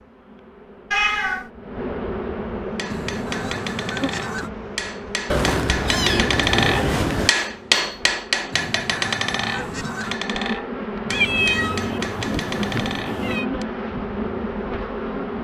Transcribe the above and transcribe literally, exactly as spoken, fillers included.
(no speech)